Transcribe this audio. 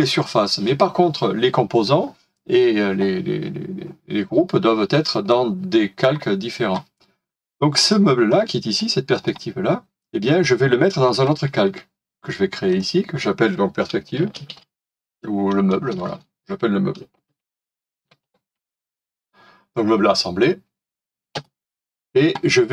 les surfaces. Mais par contre, les composants et les groupes doivent être dans des calques différents. Donc ce meuble-là, qui est ici, cette perspective-là, eh bien, je vais le mettre dans un autre calque que je vais créer ici, que j'appelle donc perspective, ou le meuble, voilà, j'appelle le meuble. Donc meuble assemblé, et je vais